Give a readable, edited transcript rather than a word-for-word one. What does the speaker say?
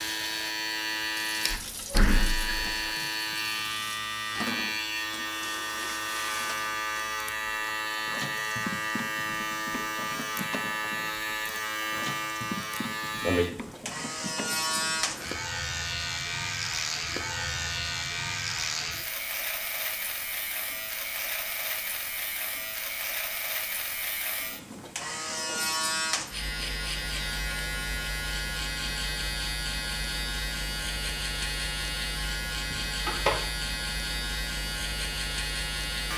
(no speech)